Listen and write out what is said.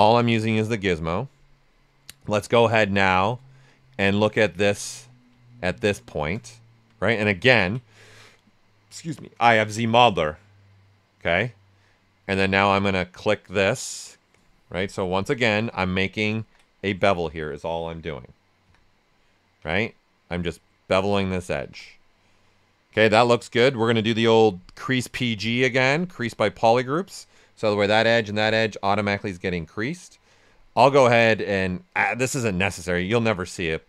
All I'm using is the gizmo. Let's go ahead now and look at this point, right? And again, excuse me, I have ZModeler, okay? And then now I'm going to click this, right? So once again, I'm making a bevel here is all I'm doing, right? I'm just beveling this edge. Okay, that looks good. We're going to do the old crease PG again, crease by polygroups. So where that edge automatically is getting creased. I'll go ahead and, this isn't necessary. You'll never see it.